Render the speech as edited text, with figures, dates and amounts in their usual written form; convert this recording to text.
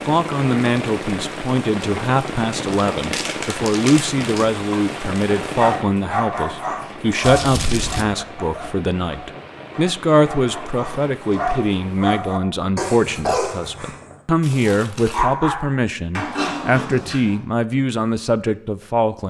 Clock on the mantelpiece pointed to 11:30 before Lucy the Resolute permitted Falkland the Helpless to shut up his task book for the night. Miss Garth was prophetically pitying Magdalen's unfortunate husband. Come here, with Papa's permission. After tea, my views on the subject of Falkland